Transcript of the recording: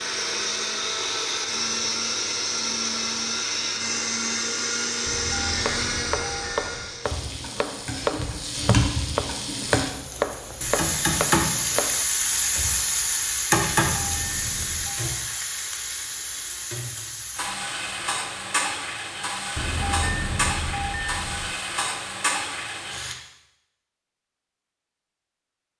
(no speech)